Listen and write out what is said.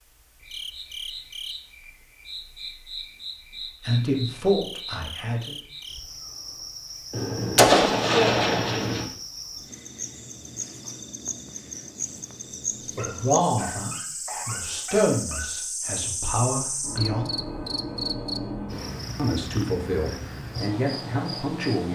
And in thought I added, rather, the stillness has power beyond us to fulfill, and yet how punctual